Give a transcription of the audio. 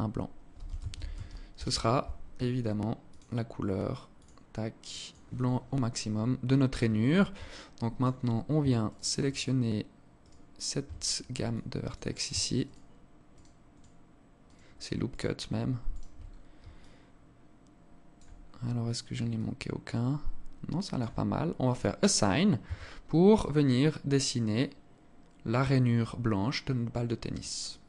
un blanc. Ce sera évidemment la couleur, tac, blanc au maximum de notre rainure. Donc maintenant on vient sélectionner cette gamme de vertex ici, c'est loop cut même. Alors est-ce que je n'ai manqué aucun? Non, ça a l'air pas mal. On va faire assign pour venir dessiner la rainure blanche de notre balle de tennis.